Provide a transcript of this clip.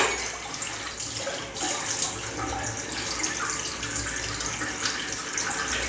(no speech)